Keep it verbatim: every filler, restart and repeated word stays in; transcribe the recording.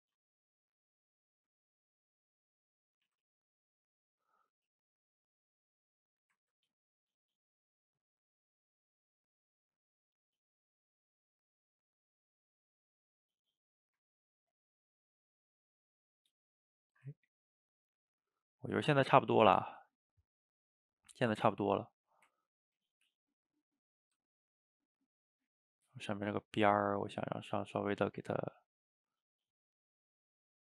我觉得现在差不多了，现在差不多了。上面那个边儿，我想让上稍微的给它